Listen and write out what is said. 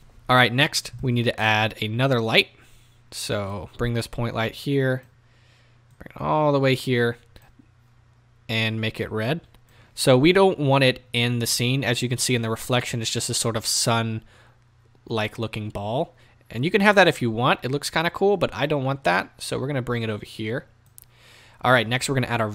All right, next we need to add another light. So bring this point light here, bring it all the way here, and make it red. So we don't want it in the scene. As you can see in the reflection, it's just a sort of sun-like looking ball. And you can have that if you want. It looks kind of cool, but I don't want that. So we're going to bring it over here. All right, next we're going to add our